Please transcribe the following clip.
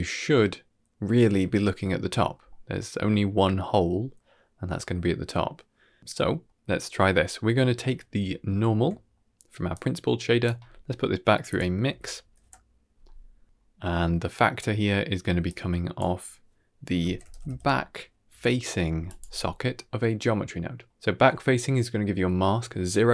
you should really be looking at the top. There's only one hole, and that's going to be at the top. So let's try this. We're going to take the normal from our principled shader. Let's put this back through a mix. And the factor here is going to be coming off the back facing socket of a geometry node. So back facing is going to give you a mask of 0.